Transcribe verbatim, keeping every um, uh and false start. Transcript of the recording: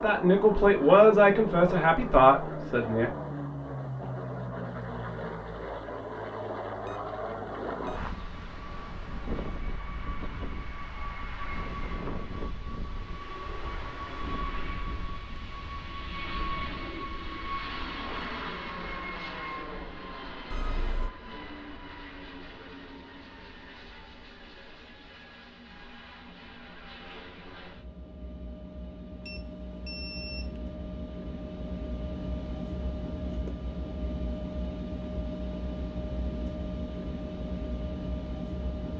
That nickel plate was, I confess, a happy thought, said Nick.